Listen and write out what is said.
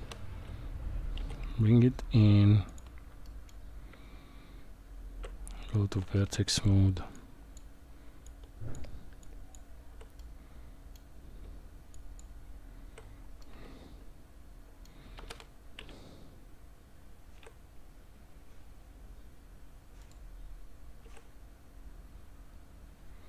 bring it in, go to vertex mode,